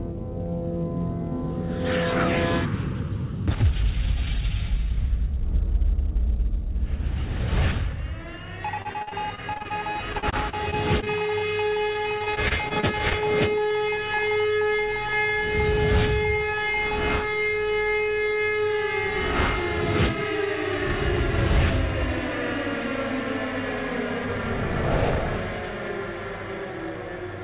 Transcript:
(no speech)